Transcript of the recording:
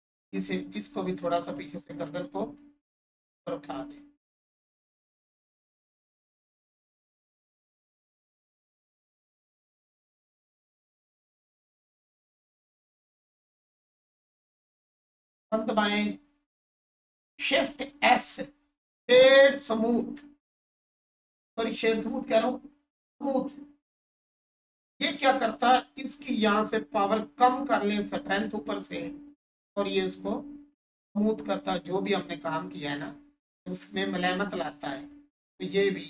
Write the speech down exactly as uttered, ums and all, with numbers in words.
इसे इसको भी थोड़ा सा पीछे से गर्दन को पर उठा दें। दबाएं, shift S, shade smooth, sorry shade smooth कह रहा हूं, स्मूथ। ये क्या करता है, इसकी यहां से पावर कम कर ले, स्ट्रेंथ ऊपर से, और ये उसको स्मूथ करता है। जो भी हमने काम किया है ना उसमें मलैमत लाता है, तो ये भी